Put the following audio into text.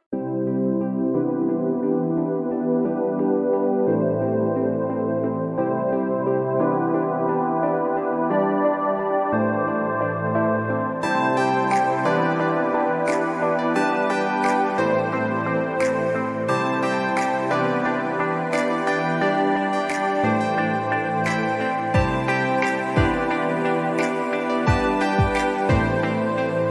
(no speech)